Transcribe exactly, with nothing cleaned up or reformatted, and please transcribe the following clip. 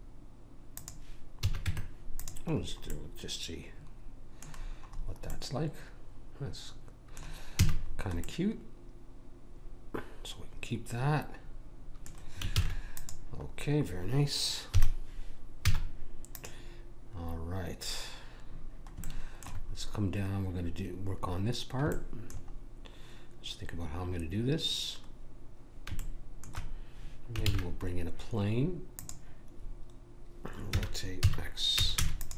Let's do just see what that's like. That's kind of cute. So we can keep that. Okay, very nice. All right. Let's come down. We're going to do work on this part. Let's think about how I'm going to do this. Maybe we'll bring in a plane. Rotate X.